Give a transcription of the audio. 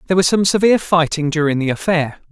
There was some severe fighting during the affair,